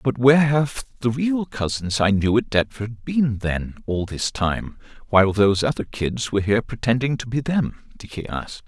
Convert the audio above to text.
But where have the real cousins I knew at Deptford been, then, all this time, while those other kids were here pretending to be them?" Dickie asked.